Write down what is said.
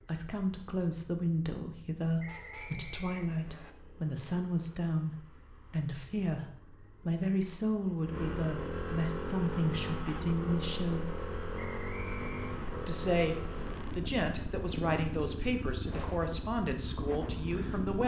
I've come to close the window hither at twilight when the sun was down, and fear my very soul would wither lest something should be dimly show. To say, the gent that was writing those papers to the correspondence school to you from the